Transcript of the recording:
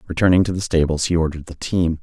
Returning to the stables, he ordered the team